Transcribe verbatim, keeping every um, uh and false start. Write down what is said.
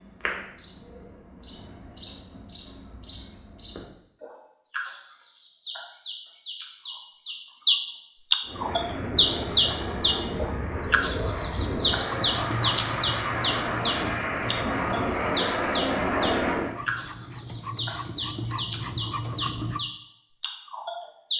(no speech)